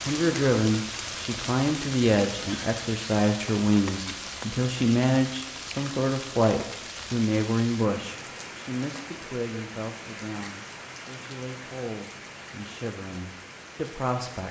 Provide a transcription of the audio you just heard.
Hunger-driven, she climbed to the edge and exercised her wings until she managed some sort of flight to a neighboring bush. She missed the twig and fell to the ground, where she lay cold and shivering. The prospect